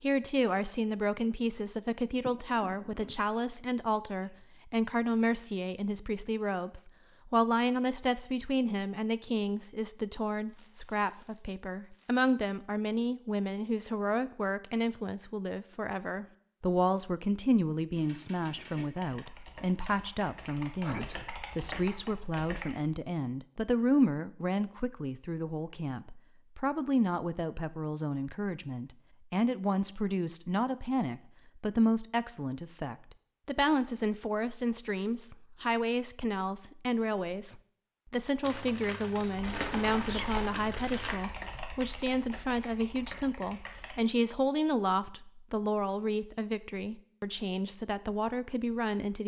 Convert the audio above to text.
Here too are seen the broken pieces of a cathedral tower with a chalice and altar, and Cardinal Mercier in his priestly robes, while lying on the steps between him and the kings is the torn scrap of paper. Among them are many women whose heroic work and influence will live forever. The walls were continually being smashed from without and patched up from within. The streets were plowed from end to end, but the rumor ran quickly through the whole camp, probably not without Pepperrell's own encouragement, and at once produced not a panic, but the most excellent effect. The balance is in forests and streams, highways, canals, and railways. The central figure is a woman mounted upon a high pedestal, which stands in front of a huge temple, and she is holding aloft the laurel wreath of victory, or changed so that the water could be run into